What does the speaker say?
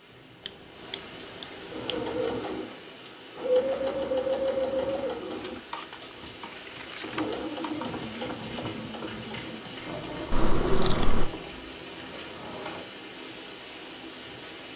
(no speech)